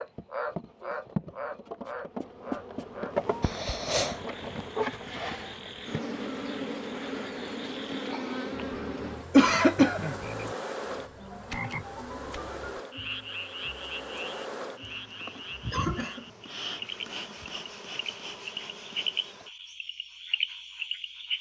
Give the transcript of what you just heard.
(no speech)